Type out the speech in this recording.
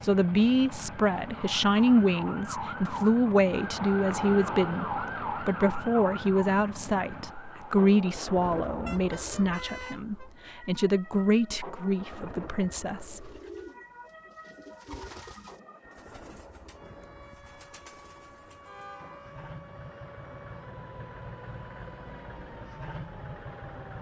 So the bee spread his shining wings and flew away to do as he was bidden, but before he was out of sight a greedy swallow made a snatch at him, and to the great grief of the princess